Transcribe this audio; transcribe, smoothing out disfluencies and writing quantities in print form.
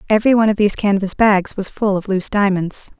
Every one of these canvas bags was full of loose diamonds.